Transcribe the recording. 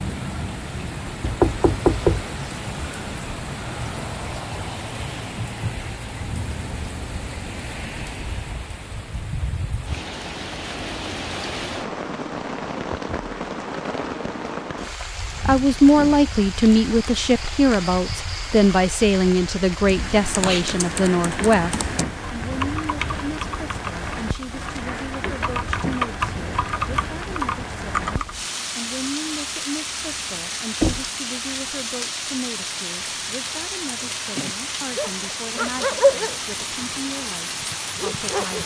I was more likely to meet with a ship hereabouts than by sailing into the great desolation of the Northwest. Before the magistrate with a pinch in your life, I'll take my